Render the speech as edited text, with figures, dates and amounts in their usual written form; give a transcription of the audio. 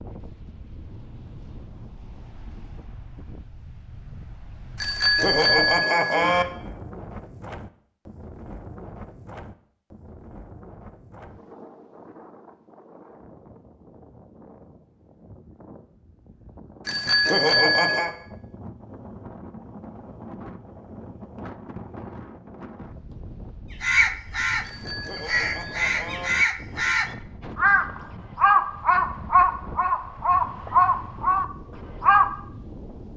(no speech)